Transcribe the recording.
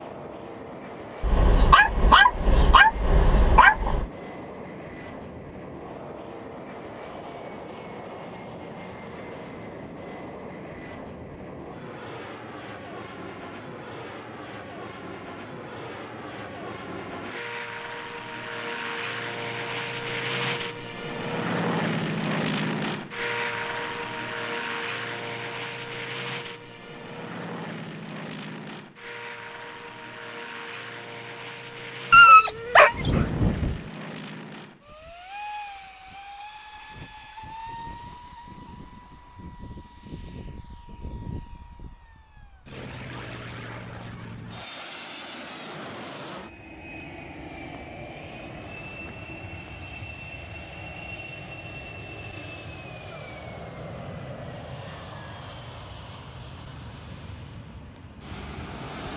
(no speech)